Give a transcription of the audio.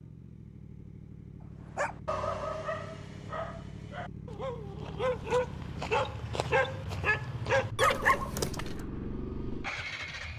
(no speech)